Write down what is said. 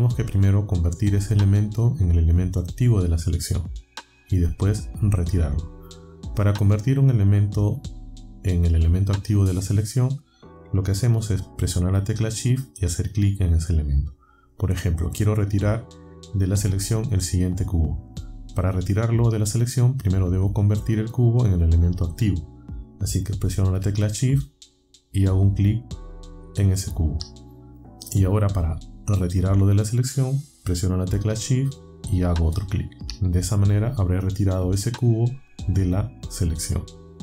Tenemos que primero convertir ese elemento en el elemento activo de la selección y después retirarlo. Para convertir un elemento en el elemento activo de la selección, lo que hacemos es presionar la tecla Shift y hacer clic en ese elemento. Por ejemplo, quiero retirar de la selección el siguiente cubo. Para retirarlo de la selección, primero debo convertir el cubo en el elemento activo. Así que presiono la tecla Shift y hago un clic en ese cubo. Y ahora para retirarlo de la selección, presiono la tecla Shift y hago otro clic. De esa manera habré retirado ese cubo de la selección.